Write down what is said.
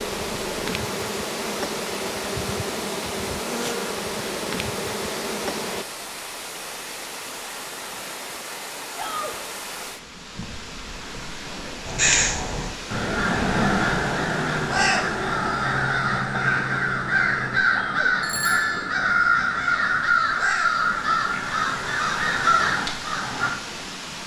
(no speech)